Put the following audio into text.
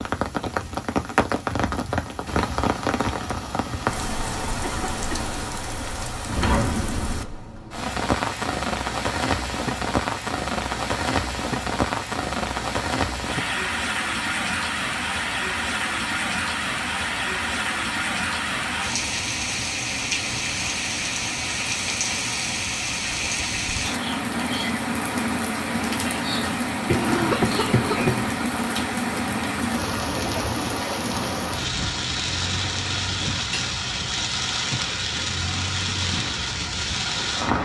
(no speech)